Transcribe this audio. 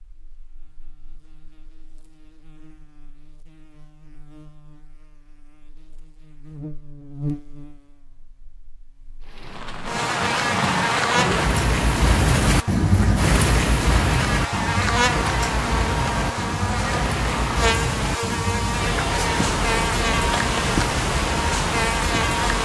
(no speech)